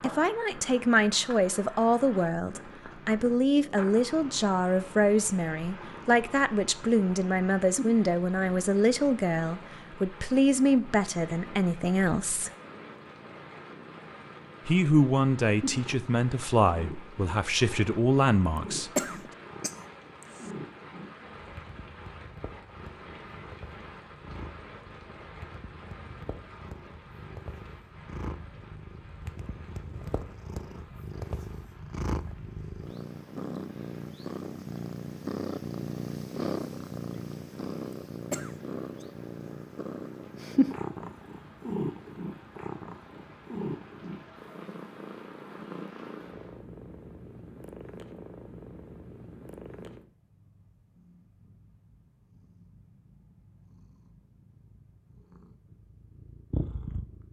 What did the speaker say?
If I might take my choice of all the world, I believe a little jar of rosemary, like that which bloomed in my mother's window when I was a little girl, would please me better than anything else. He who one day teacheth men to fly will have shifted all landmarks.